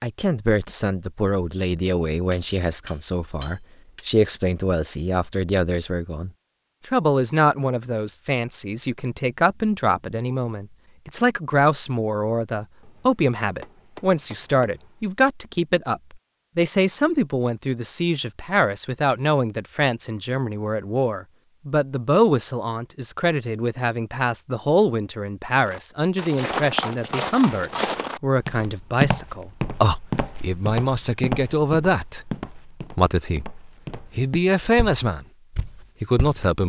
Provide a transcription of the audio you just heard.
"I can't bear to send the poor old lady away when she has come so far," she explained to Elsie after the others were gone. "Trouble is not one of those fancies you can take up and drop at any moment. It's like a grouse moor or the opium habit. Once you start it, you've got to keep it up. They say some people went through the siege of Paris without knowing that France and Germany were at war. But the bow whistle aunt is credited with having passed the whole winter in Paris under the impression that the Humberts were a kind of bicycle." "Oh, if my master can get over that," muttered he, "he'd be a famous man." He could not help